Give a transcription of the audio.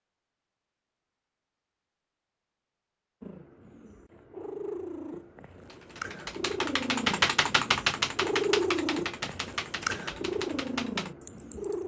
(no speech)